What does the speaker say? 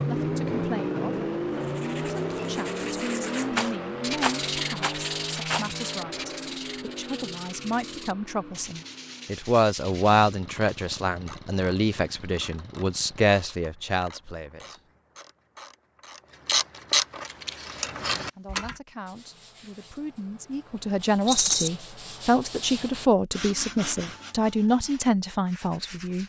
nothing to complain of. Just a little chat between you and me may, perhaps, set matters right, which otherwise might become troublesome. It was a wild and treacherous land, and the relief expedition would scarcely have child's play of it. And on that account, with a prudence equal to her generosity, felt that she could afford to be submissive. But I do not intend to find fault with you.